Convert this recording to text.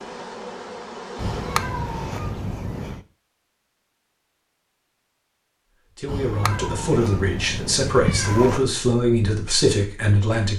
Till we arrived at the foot of the ridge that separates the waters flowing into the Pacific and Atlantic